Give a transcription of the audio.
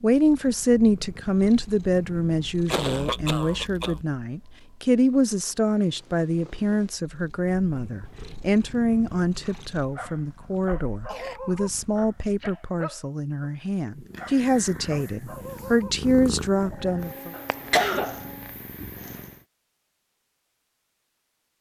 Waiting for Sydney to come into the bedroom as usual and wish her good night, Kitty was astonished by the appearance of her grandmother, entering on tiptoe from the corridor with a small paper parcel in her hand. She hesitated. Her tears dropped on the floor.